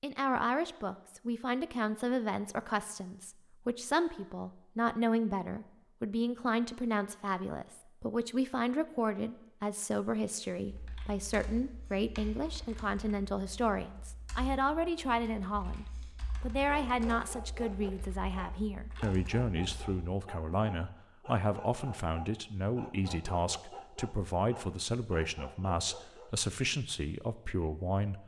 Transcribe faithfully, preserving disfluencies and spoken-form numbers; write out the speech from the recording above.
In our Irish books, we find accounts of events or customs, which some people, not knowing better, would be inclined to pronounce fabulous, but which we find recorded as sober history by certain great English and continental historians. I had already tried it in Holland, but there I had not such good reads as I have here. During journeys through North Carolina, I have often found it no easy task to provide for the celebration of Mass a sufficiency of pure wine